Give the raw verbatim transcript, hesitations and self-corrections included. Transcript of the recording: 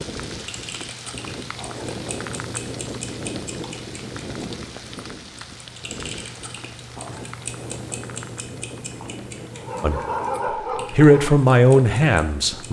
Hear it from my own hands.